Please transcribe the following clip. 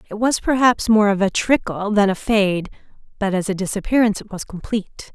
It was perhaps more of a trickle than a fade, but as a disappearance it was complete.